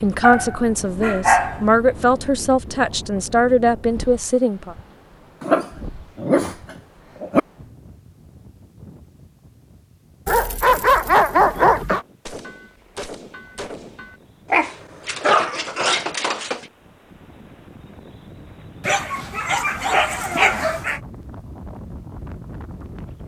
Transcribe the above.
In consequence of this, Margaret felt herself touched and started up into a sitting posture.